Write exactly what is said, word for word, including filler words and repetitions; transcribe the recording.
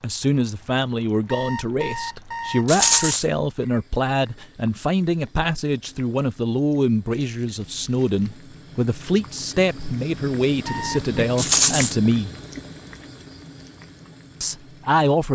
As soon as the family were gone to rest, she wrapped herself in her plaid, and finding a passage through one of the low embrasures of Snowdon, with a fleet step made her way to the citadel and to me. I offer